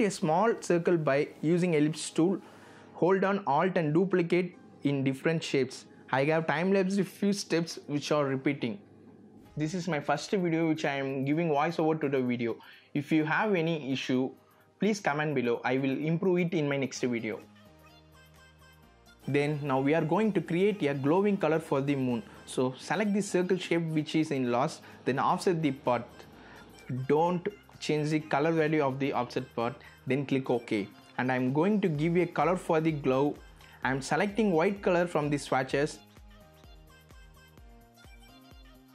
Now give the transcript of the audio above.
a small circle by using ellipse tool. Hold on Alt and duplicate in different shapes. I have time-lapsed a few steps which are repeating. This is my first video which I am giving voiceover to the video. If you have any issue, please comment below. I will improve it in my next video. Then now we are going to create a glowing color for the moon. So select the circle shape which is in last, then offset the path. Don't change the color value of the offset path, then click OK. And I am going to give a color for the glow. I am selecting white color from the swatches.